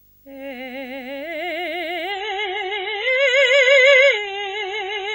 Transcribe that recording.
(no speech)